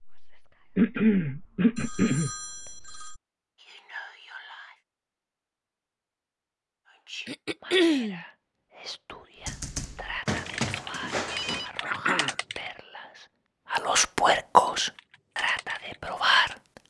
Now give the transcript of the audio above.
What's this guy? You know your life. Manera, estudia, trata de probar, arrojar perlas a los puercos. Trata de probar,